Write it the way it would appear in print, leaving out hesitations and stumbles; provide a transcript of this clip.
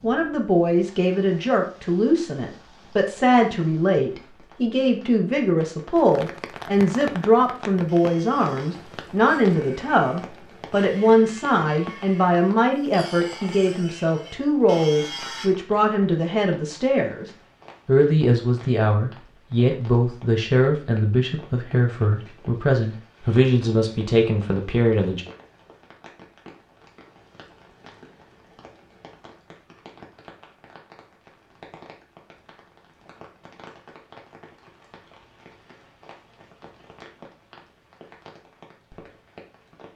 One of the boys gave it a jerk to loosen it, but sad to relate, he gave too vigorous a pull, and Zip dropped from the boy's arms, not into the tub, but at one side, and by a mighty effort he gave himself 2 rolls, which brought him to the head of the stairs. Early as was the hour, yet both the sheriff and the Bishop of Hereford were present. Provisions must be taken for the period of the